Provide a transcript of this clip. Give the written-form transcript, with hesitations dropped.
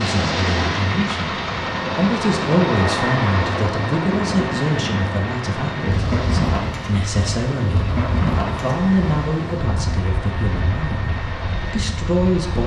And it is always found that vigorous exertion of the latter faculties necessarily, from the narrow capacity of the human mind, destroys